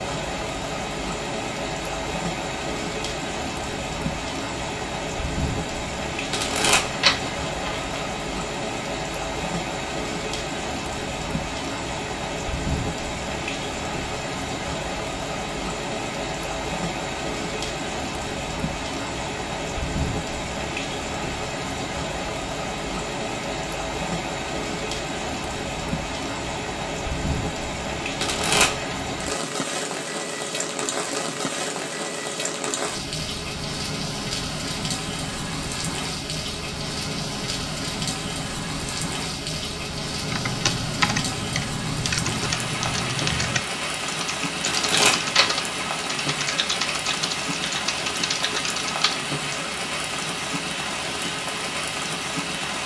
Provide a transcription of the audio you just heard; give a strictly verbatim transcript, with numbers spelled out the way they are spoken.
(no speech)